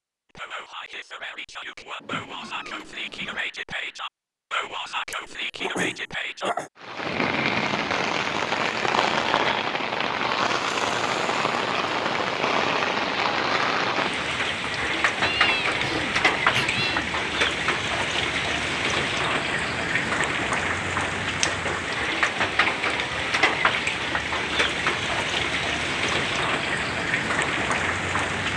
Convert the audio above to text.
(no speech)